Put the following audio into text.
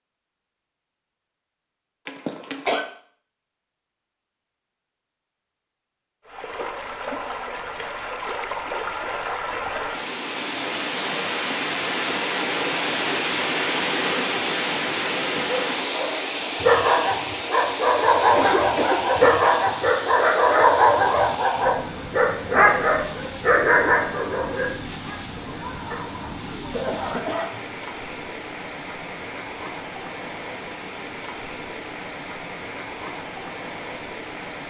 (no speech)